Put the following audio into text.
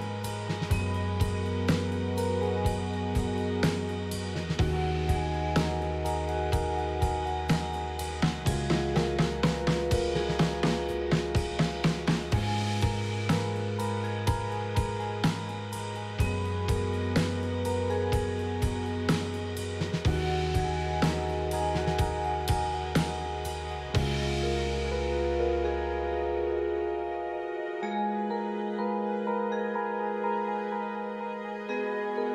(no speech)